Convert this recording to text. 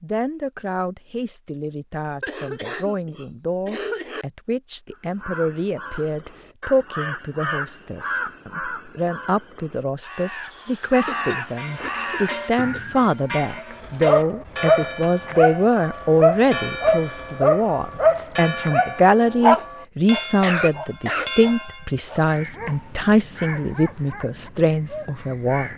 Then the crowd hastily retired from the drawing room door, at which the Emperor reappeared, talking to the hostess, ran up to the Rostovs, requesting them to stand farther back, though, as it was, they were already close to the wall, and from the gallery resounded the distinct, precise, enticingly rhythmical strains of a waltz.